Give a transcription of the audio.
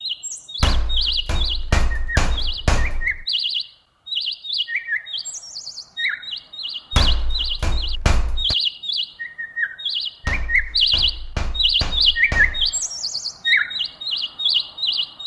(no speech)